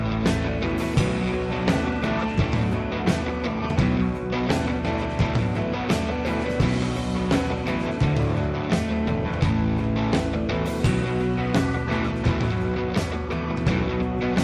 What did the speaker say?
(no speech)